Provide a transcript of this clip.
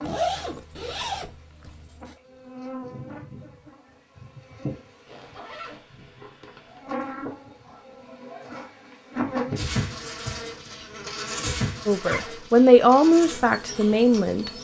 When they all moved back to the mainland,